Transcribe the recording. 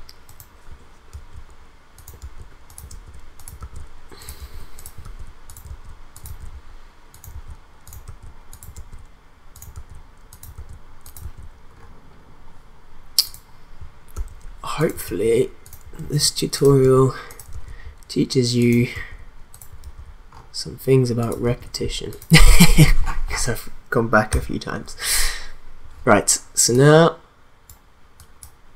Hopefully this tutorial teaches you some things about repetition, because I've gone back a few times. Right, so now